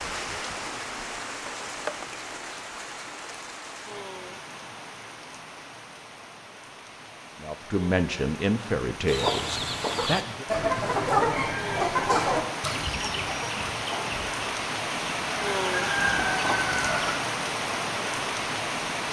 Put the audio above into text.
To mention in fairy tales. That